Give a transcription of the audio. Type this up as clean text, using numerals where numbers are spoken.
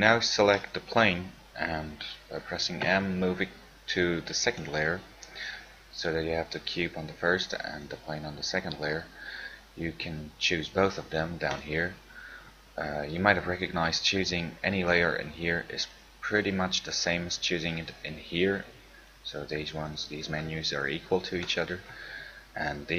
Now select the plane and by pressing M move it to the second layer, so that you have the cube on the first and the plane on the second layer. You can choose both of them down here. You might have recognized choosing any layer in here is pretty much the same as choosing it in here, so these menus are equal to each other, and